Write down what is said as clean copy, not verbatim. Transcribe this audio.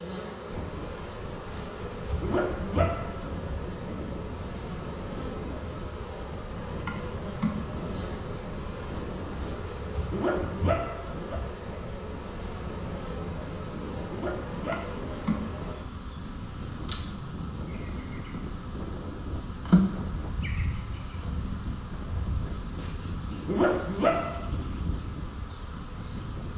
(no speech)